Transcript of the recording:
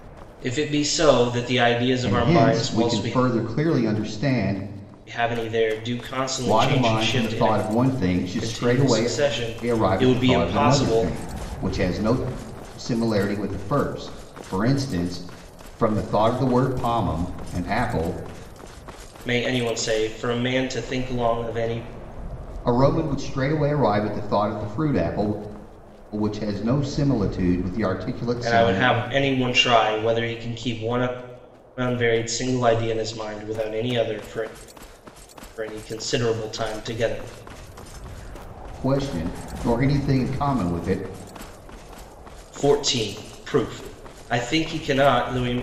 If it be so that the ideas of our minds, we can further clearly understand have any there, do constantly change and shift in thought of one thing should straightaway arrive at the thought of another thing, which has no similarity with the first. For instance, from the thought of the word pomum, an apple, may anyone say, for a man to think long of any, a Roman would straightaway arrive at the thought of the fruit apple, which has no similitude with the articulate sound. And I would have anyone try whether he can keep one unvaried single idea in his mind without any other for any considerable time together. Question, nor anything in common with it. 14. Proof. I think he cannot, though he